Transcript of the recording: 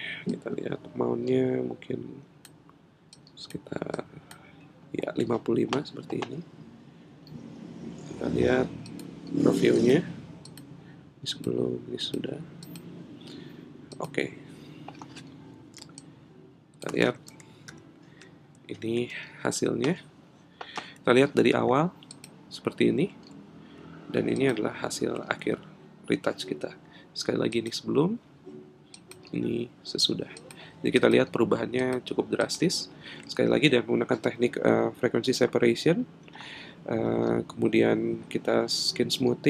Kita lihat mountnya mungkin sekitar ya 55 seperti ini. Kita lihat reviewnya. Ini sebelum, ini sudah. Oke. Kita lihat ini hasilnya. Kita lihat dari awal seperti ini. Dan ini adalah hasil akhir retouch kita. Sekali lagi ini sebelum, ini sesudah. Jadi kita lihat perubahannya cukup drastis. Sekali lagi dengan menggunakan teknik frequency separation. Kemudian kita skin smoothing.